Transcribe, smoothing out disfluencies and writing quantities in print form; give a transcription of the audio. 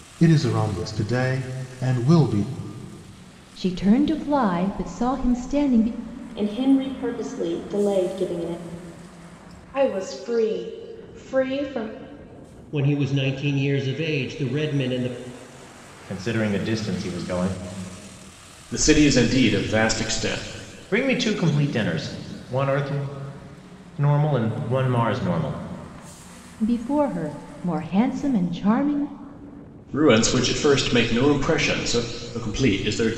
It is around us today, and will be. She turned to fly, but saw him standing, and Henry purposely delayed giving it. I was free from... When he was 19 years of age, the Redmen and the... Considering the distance he was going. The city is indeed of vast extent. Bring me 2 complete dinners. 1 Earth normal and 1 Mars normal. Before her, more handsome and charming. Ruins which at first make no impression, so complete is their